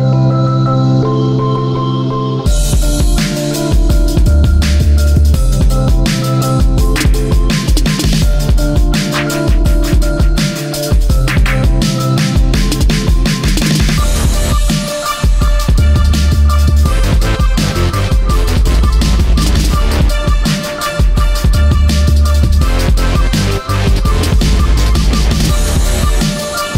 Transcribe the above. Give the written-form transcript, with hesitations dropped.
(no speech)